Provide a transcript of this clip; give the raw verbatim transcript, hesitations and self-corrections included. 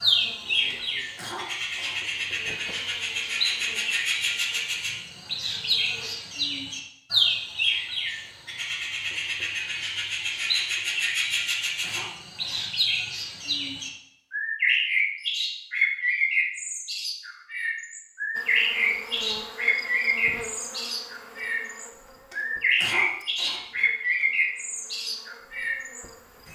(no speech)